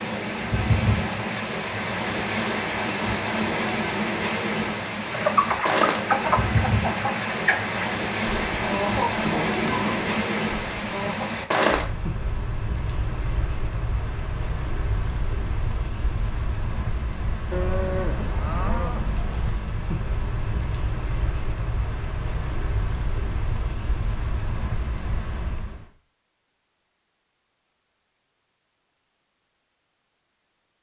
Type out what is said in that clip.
(no speech)